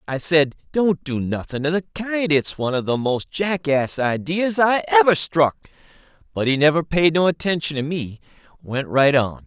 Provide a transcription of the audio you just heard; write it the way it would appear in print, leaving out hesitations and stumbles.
I said, "Don't do nothing of the kind. It's one of the most jackass ideas I ever struck." But he never paid no attention to me, went right on.